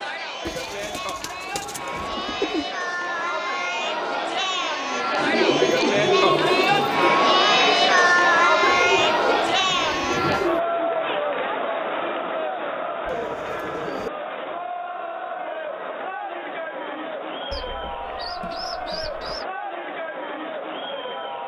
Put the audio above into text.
(no speech)